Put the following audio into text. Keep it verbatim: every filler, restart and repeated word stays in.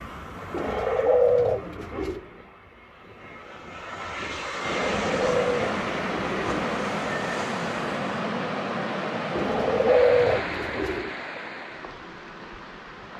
(no speech)